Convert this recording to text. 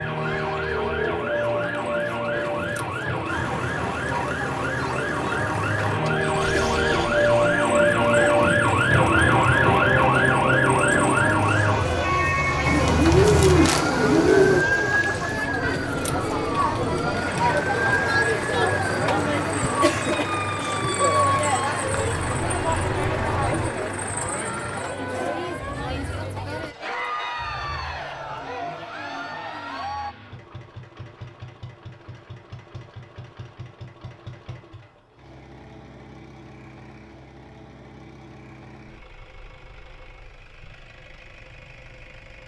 (no speech)